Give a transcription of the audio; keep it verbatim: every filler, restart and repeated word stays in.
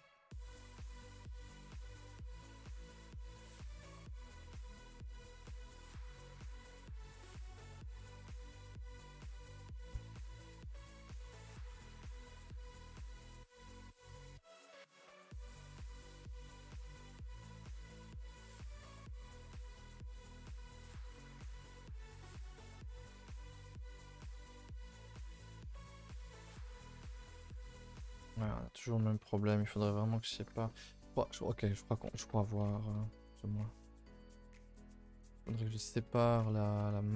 Voilà, toujours le même problème, il faudrait vraiment que je sais pas... Oh, je... Ok, je crois, qu'on... je crois voir... Euh... C'est moi. Il faudrait que je sépare la... la...